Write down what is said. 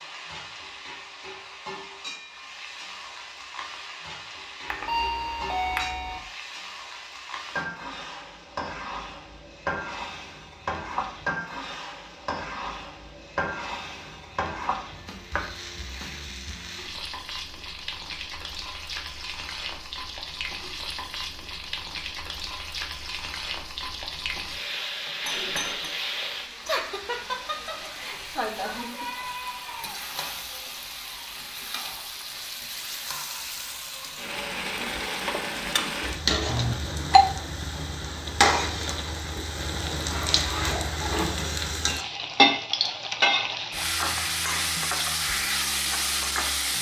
(no speech)